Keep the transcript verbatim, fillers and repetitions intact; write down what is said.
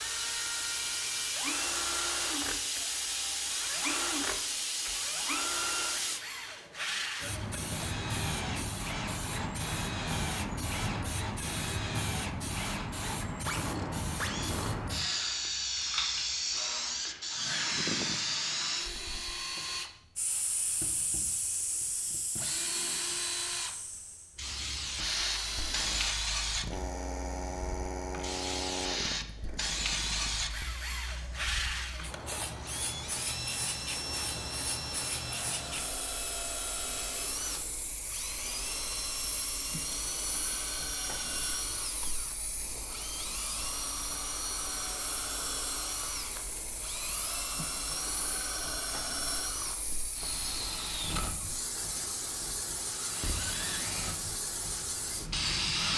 (no speech)